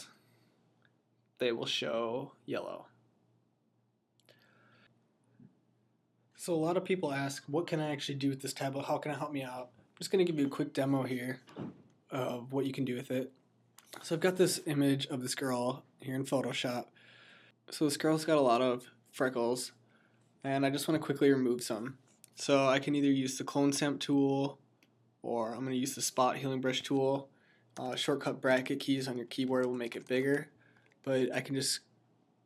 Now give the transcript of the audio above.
they will show yellow. So a lot of people ask, what can I actually do with this tablet? How can it help me out? I'm just going to give you a quick demo here of what you can do with it. So I've got this image of this girl here in Photoshop. So this girl's got a lot of freckles, and I just want to quickly remove some. So I can either use the clone stamp tool, or I'm going to use the spot healing brush tool. Shortcut bracket keys on your keyboard will make it bigger, but I can just